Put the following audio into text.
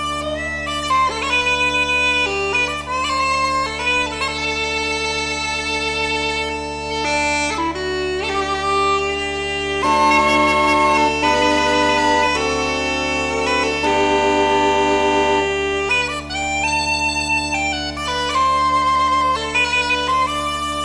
(no speech)